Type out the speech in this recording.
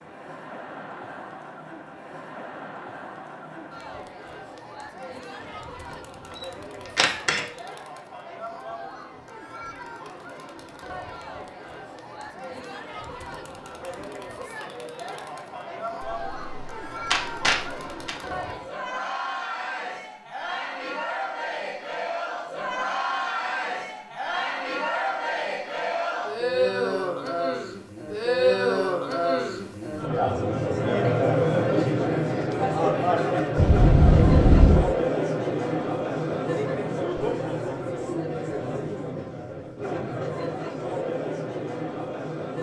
(no speech)